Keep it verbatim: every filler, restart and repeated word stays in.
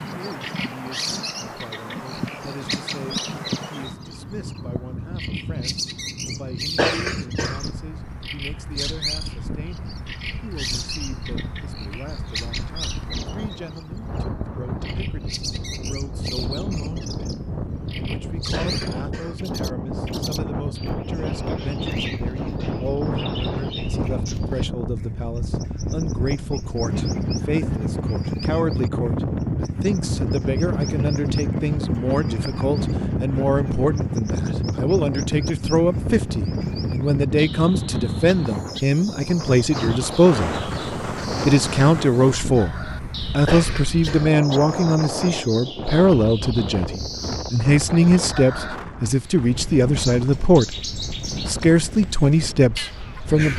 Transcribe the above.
That is to say, he is dismissed by one half of France, but by intrigues and promises he makes the other half sustain him. He will receive that this may last a long time. Three gentlemen took the road to Picardy, a road so well known to men, in which we call Athos and Aramis some of the most picturesque adventures in their youth. Oh, as he left the threshold of the palace, ungrateful court, faithless court, cowardly court. Methinks, said the beggar, I can undertake things more difficult and more important than that. I will undertake to throw up fifty, and when the day comes to defend them, him I can place at your disposal. It is Count de Rochefort. Athos perceived a man walking on the seashore parallel to the jetty, and hastening his steps as if to reach the other side of the port. Scarcely twenty steps from the